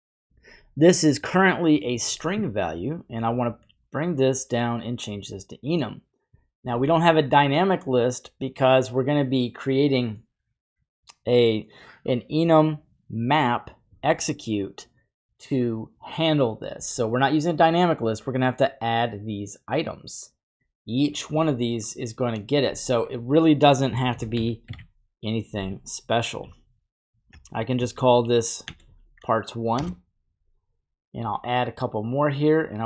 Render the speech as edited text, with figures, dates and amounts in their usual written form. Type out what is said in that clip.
This is currently a string value, and I want to bring this down and change this to enum. Now, we don't have a dynamic list because we're going to be creating an enum map execute to handle this. So we're not using a dynamic list. We're going to have to add these items. Each one of these is going to get it. So it really doesn't have to be anything special. I can just call this parts 1, and I'll add a couple more here, and